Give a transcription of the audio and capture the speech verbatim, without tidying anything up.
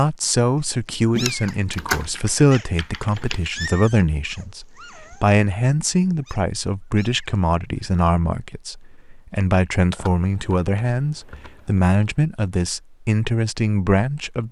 Not so, circuitous and intercourse facilitate the competitions of other nations by enhancing the price of British commodities in our markets, and by transforming to other hands the management of this interesting branch of